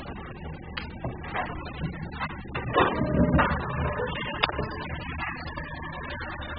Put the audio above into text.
(no speech)